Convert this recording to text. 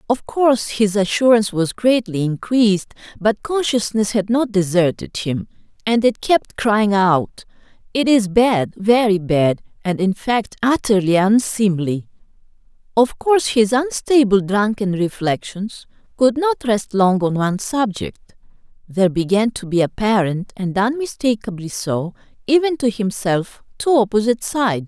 Of course, his assurance was greatly increased, but consciousness had not deserted him, and it kept crying out, "It is bad, very bad, and in fact utterly unseemly." Of course, his unstable drunken reflections could not rest long on one subject. There began to be apparent, and unmistakably so, even to himself, two opposite sides.